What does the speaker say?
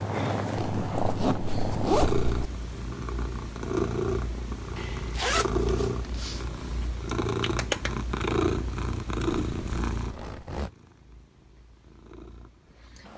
(no speech)